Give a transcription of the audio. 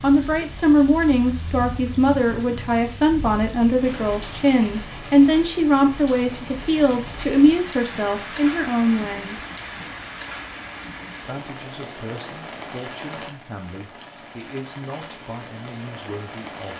On the bright summer mornings, Dorothy's mother would tie a sunbonnet under the girl's chin, and then she romped away to the fields to amuse herself in her own way. Advantages of person, fortune, and family, he is not by any means worthy of